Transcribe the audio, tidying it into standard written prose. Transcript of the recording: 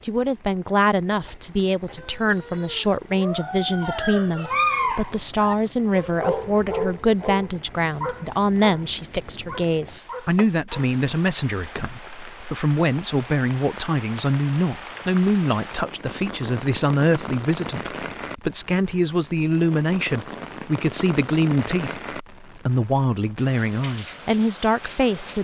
He would have been glad enough to be able to turn from the short range of vision between them, but the stars and river afforded her good vantage ground, and on them she fixed her gaze. I knew that to mean that a messenger had come, but from whence or bearing what tidings I knew not. No moonlight touched the features of this unearthly visitant, but scanty as was the illumination, we could see the gleaming teeth and the wildly glaring eyes. And his dark face, with